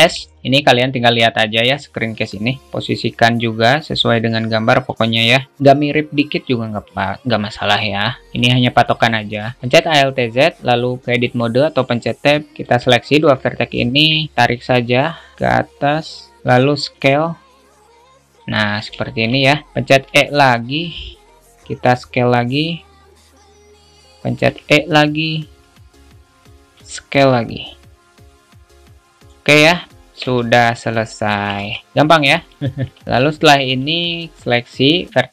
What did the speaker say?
Ini kalian tinggal lihat aja ya screencase ini. Posisikan juga sesuai dengan gambar pokoknya ya. Nggak mirip dikit juga nggak masalah ya. Ini hanya patokan aja. Pencet ALTZ, lalu ke edit mode atau pencet tab. Kita seleksi dua vertex ini, tarik saja ke atas, lalu scale. Nah, seperti ini ya. Pencet E lagi, kita scale lagi. Pencet E lagi, scale lagi. Oke ya. Sudah selesai. Gampang ya. Lalu setelah ini seleksi vertex